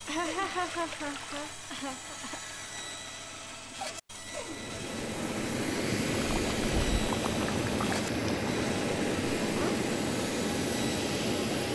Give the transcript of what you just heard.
(no speech)